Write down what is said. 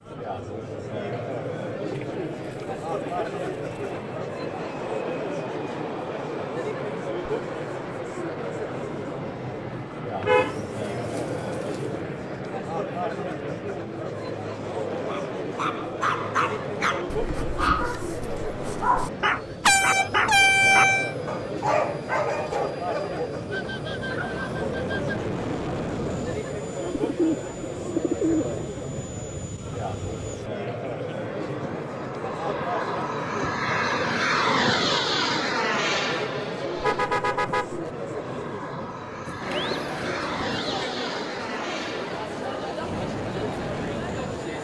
(no speech)